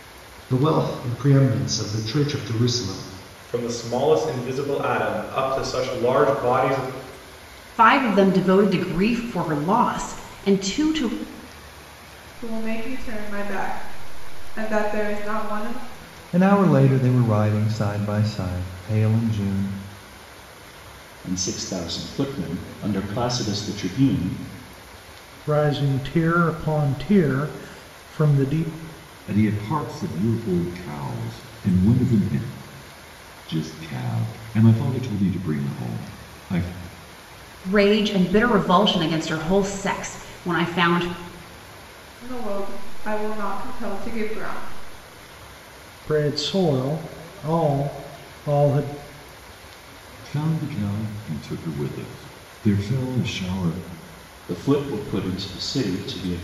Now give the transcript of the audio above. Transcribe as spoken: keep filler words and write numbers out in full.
The wealth and preeminence of the Church of Jerusalem. From the smallest invisible atom up to such large bodies of... Five of them devoted to grief for her loss, and two to... Who will make me turn my back, and that there is not one of... An hour later they were riding side by side, pale in June. And six thousand footmen, under Placidus the Tribune, rising tier upon tier from the deep... And he had hearts of beautiful cows, and one of them hit. Just cow. And my father told me to bring her home. I... Rage and bitter revulsion against her whole sex, when I found... In the world, I will not compel to give ground. Bread, soil, all, all had... Found the cow and took her with us. There fell a shower. The foot were put into the city to be a